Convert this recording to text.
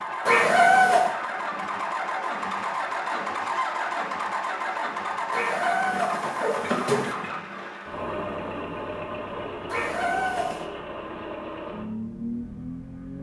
(no speech)